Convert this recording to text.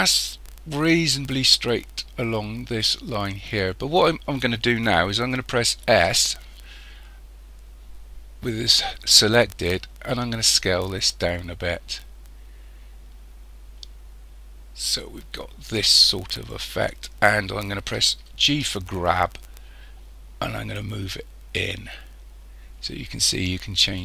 that's reasonably straight along this line here. But what I'm going to do now is I'm going to press S with this selected, and I'm going to scale this down a bit. So we've got this sort of effect, and I'm going to press G for grab, and I'm going to move it in. So you can see you can change